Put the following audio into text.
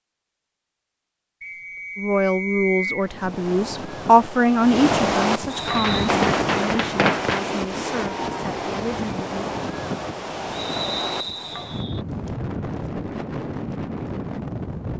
Royal rules or taboos, offering on each of them such comments and explanations as may serve to set the original view right.